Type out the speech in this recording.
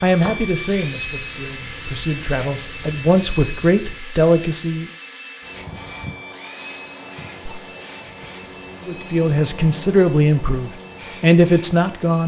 I am happy to say Miss Whitfield pursued Traddles, at once with great delicacy. Whitfield has considerably improved, and if it's not gone,